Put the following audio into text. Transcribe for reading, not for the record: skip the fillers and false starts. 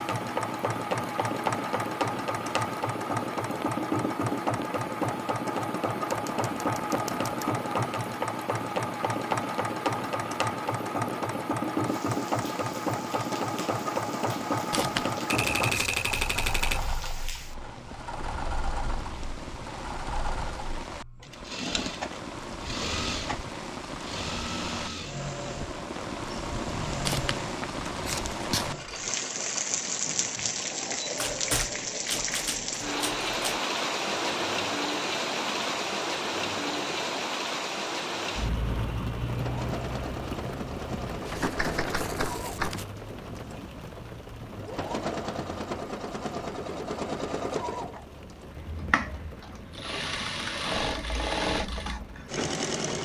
(no speech)